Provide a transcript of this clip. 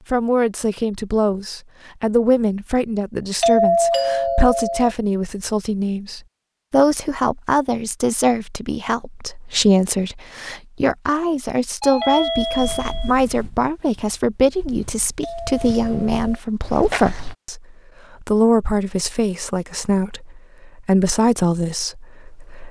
From words they came to blows, and the women, frightened at the disturbance, pelted Tephany with insulting names. "Those who help others deserve to be helped," she answered. "Your eyes are still red because that miser Barwick has forbidden you to speak to the young man from Plover." The lower part of his face like a snout. And besides all this,